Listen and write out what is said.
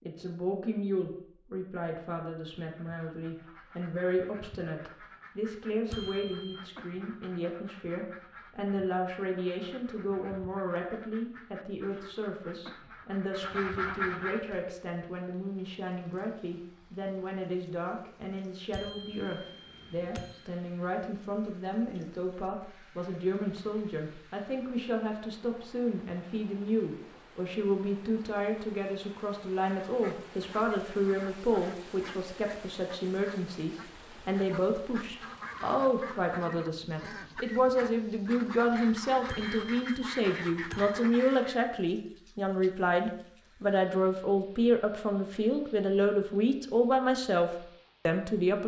"It's a balky mule," replied Father De Smet mildly, "and very obstinate." This clears away the heat screen in the atmosphere and allows radiation to go on more rapidly at the earth's surface, and thus cools it to a greater extent when the moon is shining brightly than when it is dark and in the shadow of the earth. There, standing right in front of them in the towpath, was a German soldier. "I think we shall have to stop soon and feed the mule, or she will be too tired to get us across the line at all." His father threw him a pole, which was kept for such emergencies, and they both pushed. "Oh!" cried Mother De Smet. "It was as if the good God himself intervened to save you." "Not a mule exactly," Jan replied, "but I drove old Pier up from the field with a load of wheat all by myself, then to the opposite